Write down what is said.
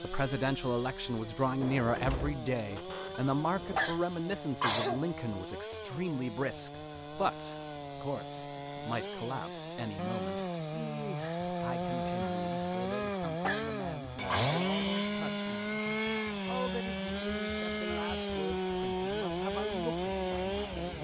The presidential election was drawing nearer every day, and the market for reminiscences of Lincoln was extremely brisk, but, of course, might collapse any moment. See, I continued, for there was something in the man's manner that almost touched me. All that is needed is that the last words printed must have a look of finality.